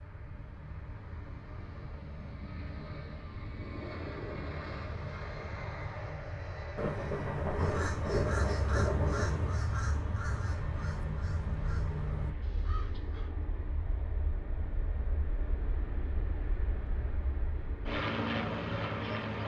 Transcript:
(no speech)